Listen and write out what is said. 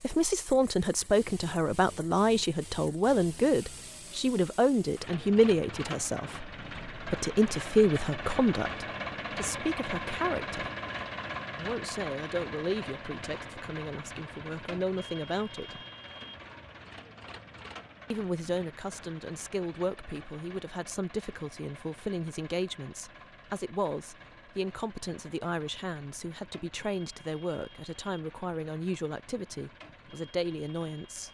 If Mrs. Thornton had spoken to her about the lie she had told, well and good. She would have owned it and humiliated herself. But to interfere with her conduct, to speak of her character... I won't say I don't believe your pretext for coming and asking for work. I know nothing about it. Even with his own accustomed and skilled work people, he would have had some difficulty in fulfilling his engagements. As it was, the incompetence of the Irish hands, who had to be trained to their work at a time requiring unusual activity, was a daily annoyance.